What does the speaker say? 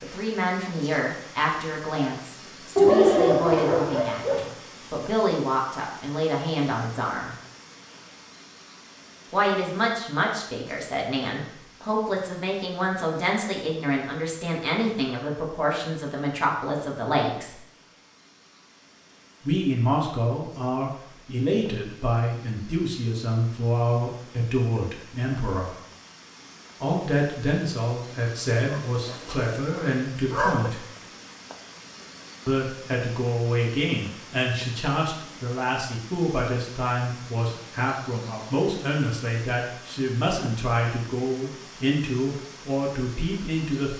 3 men from the earth, after a glance, studiously avoided looking at him. But Billy walked up and laid a hand on his arm. "Why, it is much, much bigger," said Nan, hopeless of making one so densely ignorant understand anything of the proportions of the metropolis of the lakes. We in Moscow are elated by enthusiasm for our adored Emperor. All that Denzil had said was clever and to the point. Bert had to go away again, and she charged the lassie, who by this time was half grown up, most earnestly that she mustn't try to go into or to peep into the